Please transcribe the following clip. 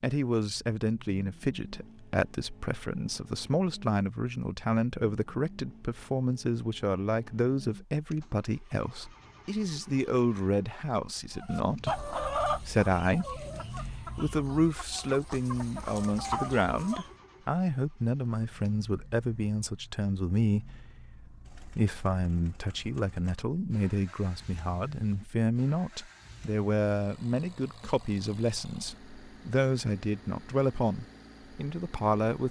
Etty was evidently in a fidget at this preference of the smallest line of original talent over the corrected performances which are like those of everybody else. "It is the old red house, is it not?" said I, "with the roof sloping almost to the ground?" I hope none of my friends will ever be on such terms with me. If I am touchy like a nettle, may they grasp me hard and fear me not. There were many good copies of lessons. Those I did not dwell upon. Into the parlour with